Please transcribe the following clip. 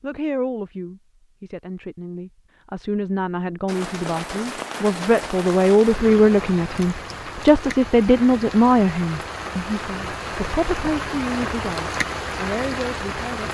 "Look here, all of you," he said entreatingly, as soon as Nana had gone into the bathroom. It was dreadful the way all the three were looking at him, just as if they did not admire him. And he said, "The proper place for you is the yard, and there is to be tied up